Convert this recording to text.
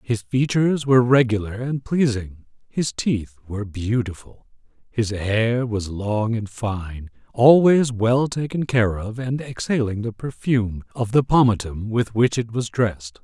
His features were regular and pleasing. His teeth were beautiful. His hair was long and fine, always well taken care of and exhaling the perfume of the pomatum with which it was dressed.